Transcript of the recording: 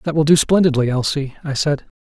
"That will do splendidly, Elsie," I said.